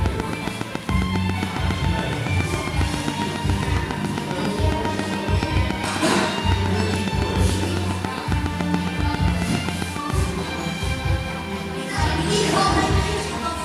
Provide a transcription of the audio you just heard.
(no speech)